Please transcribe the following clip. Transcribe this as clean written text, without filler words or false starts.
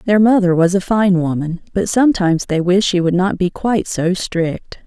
Their mother was a fine woman, but sometimes they wished she would not be quite so strict.